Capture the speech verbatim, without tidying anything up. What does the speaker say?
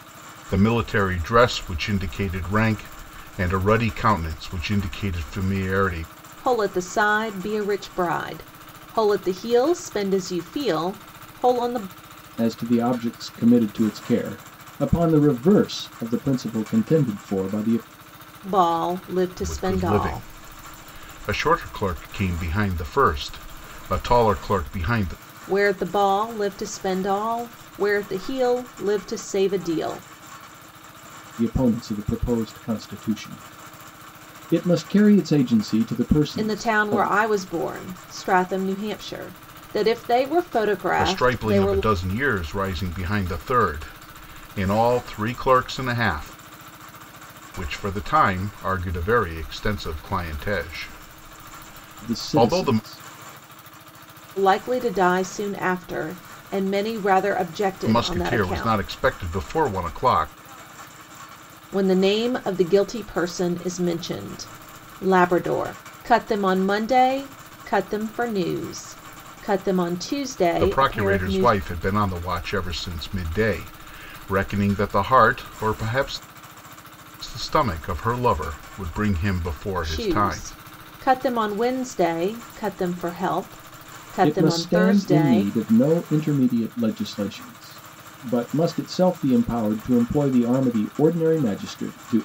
the military dress, which indicated rank, and a ruddy countenance, which indicated familiarity. Hole at the side, be a rich bride. Hole at the heel, spend as you feel. Hole on the... As to the objects committed to its care, upon the reverse of the principle contended for by the... Ball, live to spend all. Living. A shorter clerk came behind the first, a taller clerk behind them. Where at the ball, live to spend all. Where at the heel, live to save a deal. The opponents of the proposed Constitution. It must carry its agency to the persons... In the town where I was born, Stratham, New Hampshire, that if they were photographed... A stripling of a dozen years rising behind the third. In all, three clerks and a half, which for the time argued a very extensive clientage. The Although the... Likely to die soon after, and many rather objected on that account. The musketeer was not expected before one o'clock. When the name of the guilty person is mentioned. Labrador. Cut them on Monday, cut them for news. Cut them on Tuesday. The procurator's wife had been on the watch ever since midday, reckoning that the heart, or perhaps the stomach of her lover, would bring him before his Shoes. time. Cut them on Wednesday, cut them for help. Cut it them must on stand Thursday. in need of no intermediate legislations, but must itself be empowered to employ the arm of the ordinary magistrate to